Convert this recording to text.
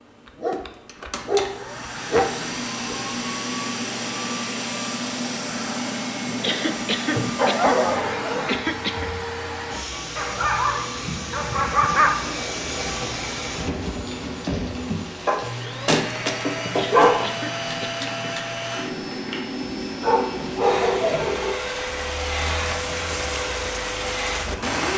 (no speech)